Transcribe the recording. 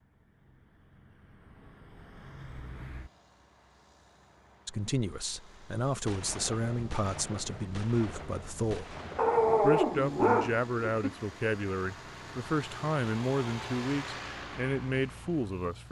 Continuous, and afterwards the surrounding parts must have been removed by the thaw. Brisked up and jabbered out its vocabulary for the first time in more than 2 weeks, and it made fools of us.